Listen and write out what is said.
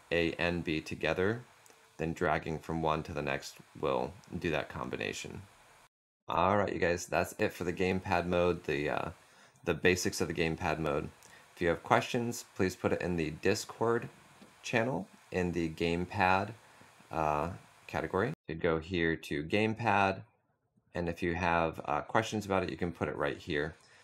A and B together, then dragging from one to the next will do that combination. Alright you guys, that's it for the gamepad mode, the basics of the gamepad mode. If you have questions, please put it in the Discord channel in the gamepad category. You'd go here to gamepad, and if you have questions about it, you can put it right here.